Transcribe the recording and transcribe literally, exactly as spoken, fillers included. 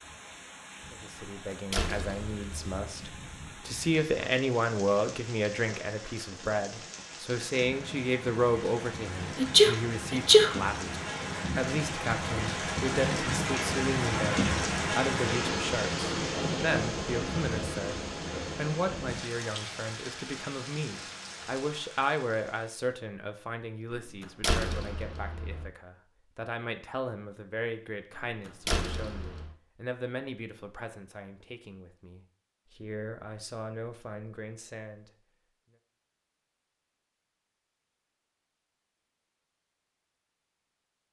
The city begging as I needs must, to see if anyone will give me a drink and a piece of bread. So saying, she gave the robe over to him, and he received it gladly. At least, Captain, your debt is sleep serenely there, out of the reach of sharks. Then Theoclymenus said, and what, my dear young friend, is to become of me? I wish I were as certain of finding Ulysses returned when I get back to Ithaca, that I might tell him of the very great kindness you have shown me, and of the many beautiful presents I am taking with me. Here I saw no fine-grained sand,